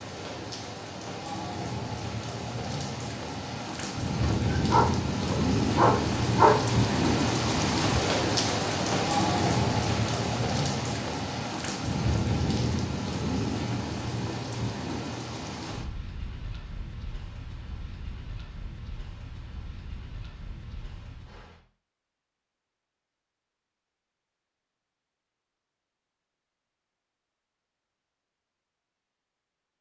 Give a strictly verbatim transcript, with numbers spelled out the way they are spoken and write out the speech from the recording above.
(no speech)